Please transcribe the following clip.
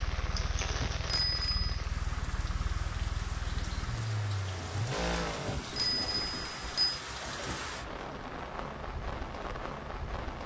(no speech)